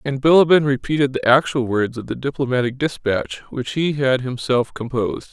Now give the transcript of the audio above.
and Bilibin repeated the actual words of the diplomatic dispatch, which he had himself composed.